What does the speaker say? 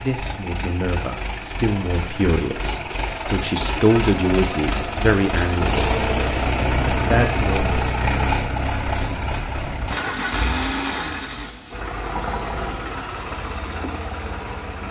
This made Minerva still more furious, so she scolded Ulysses very angrily. At that moment,